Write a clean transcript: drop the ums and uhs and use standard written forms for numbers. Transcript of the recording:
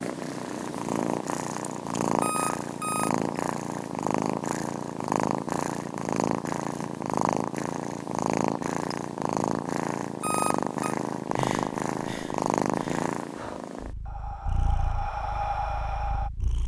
(no speech)